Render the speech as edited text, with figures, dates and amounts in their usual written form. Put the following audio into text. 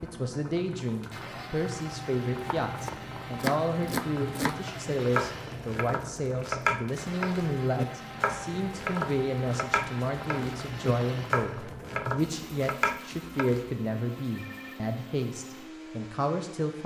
It was the Daydream, Percy's favorite yacht, and all her crew of British sailors, their white sails glistening in the moonlight, seemed to convey a message to Marguerite of joy and hope, which yet she feared could never be. Mad haste, and Coward still